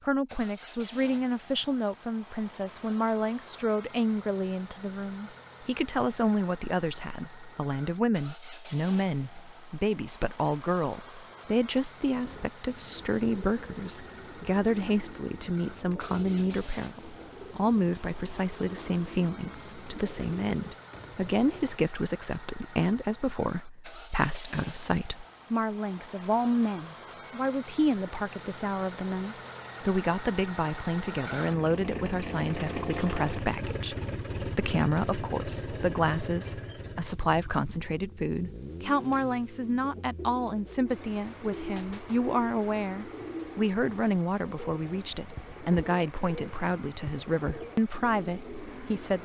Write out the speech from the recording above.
Colonel Quinnox was reading an official note from the princess when Marlanx strode angrily into the room. He could tell us only what the others had. A land of women, no men, babies, but all girls. They had just the aspect of sturdy burghers, gathered hastily to meet some common need or peril, all moved by precisely the same feelings, to the same end. Again his gift was accepted, and, as before, passed out of sight. Marlanx of all men, why was he in the park at this hour of the night? Though we got the big biplane together and loaded it with our scientifically compressed baggage. The camera, of course, the glasses, a supply of concentrated food. Count Marlanx is not at all in sympathy with him, you are aware. We heard running water before we reached it, and the guide pointed proudly to his river. In private, he said